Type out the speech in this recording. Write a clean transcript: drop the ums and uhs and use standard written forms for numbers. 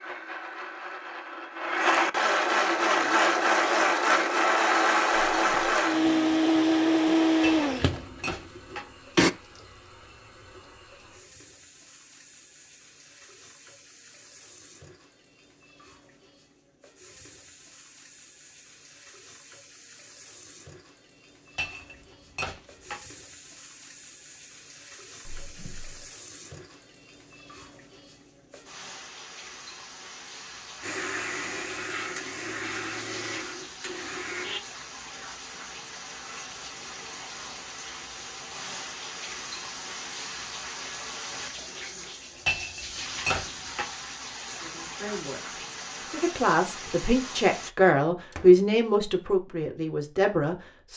To the class, the pink-checked girl, whose name most appropriately was Deborah,